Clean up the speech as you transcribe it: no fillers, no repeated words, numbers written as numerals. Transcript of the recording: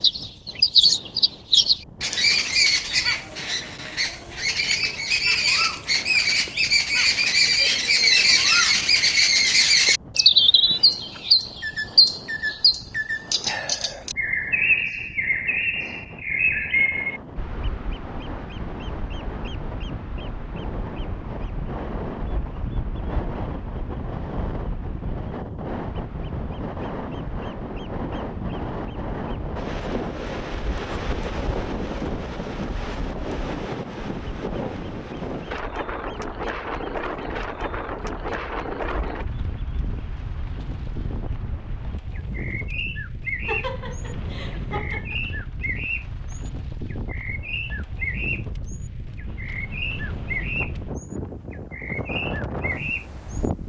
(no speech)